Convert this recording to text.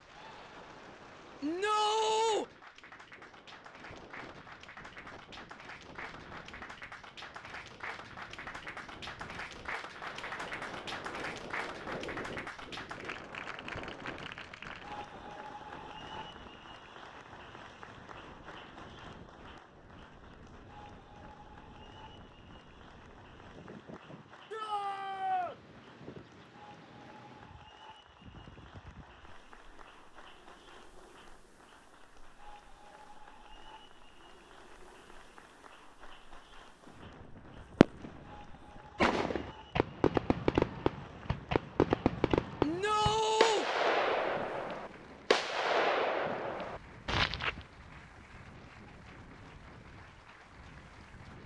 No!